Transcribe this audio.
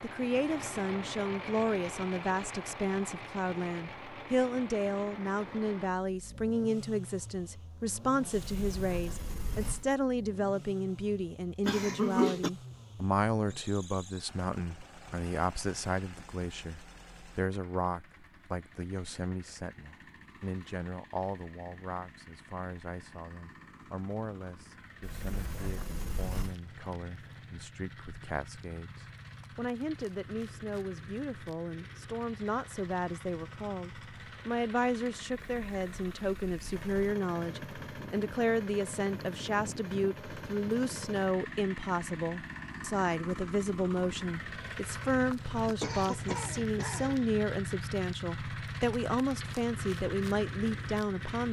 The creative sun shone glorious on the vast expanse of cloudland, hill and dale, mountain and valley springing into existence, responsive to his rays, and steadily developing in beauty and individuality. A mile or two above this mountain, on the opposite side of the glacier, there is a rock like the Yosemite Sentinel, and in general all the wall rocks, as far as I saw them, are more or less Yosemite in form and color and streaked with cascades. When I hinted that new snow was beautiful and storms not so bad as they were called, my advisors shook their heads in token of superior knowledge and declared the ascent of Shasta Butte through loose snow impossible. Sighed with a visible motion, its firm, polished bosses seeming so near and substantial that we almost fancied that we might leap down upon